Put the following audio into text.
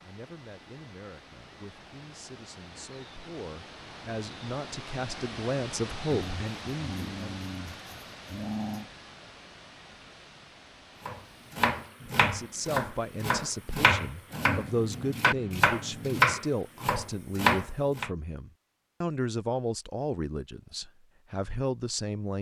I never met in America with any citizen so poor as not to cast a glance of hope and envy and itself by anticipation of those good things which fate still obstinately withheld from him. Founders of almost all religions have held the same language.